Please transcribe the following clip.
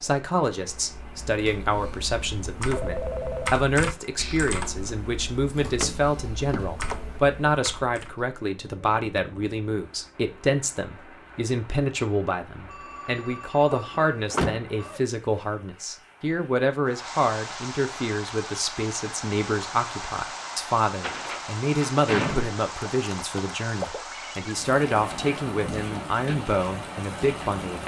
Psychologists, studying our perceptions of movement, have unearthed experiences in which movement is felt in general, but not ascribed correctly to the body that really moves. It dents them, is impenetrable by them, and we call the hardness then a physical hardness. Here, whatever is hard interferes with the space its neighbors occupy. His father, and made his mother put him up provisions for the journey, and he started off taking with him an iron bow and a big bundle of